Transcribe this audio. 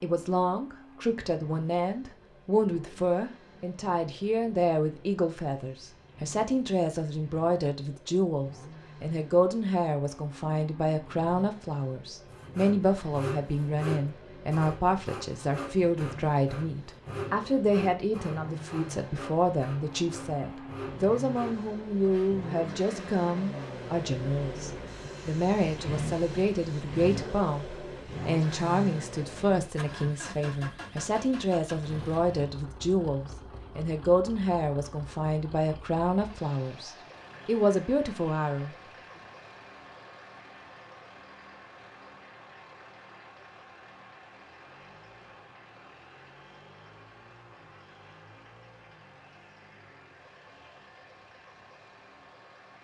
It was long, crooked at one end, wound with fur, and tied here and there with eagle feathers. Her satin dress was embroidered with jewels, and her golden hair was confined by a crown of flowers. Many buffalo have been run in, and our parfleches are filled with dried meat. After they had eaten of the food set before them, the chief said, "Those among whom you have just come are generals." The marriage was celebrated with great pomp, and Charming stood first in the king's favor. Her satin dress was embroidered with jewels, and her golden hair was confined by a crown of flowers. It was a beautiful arrow.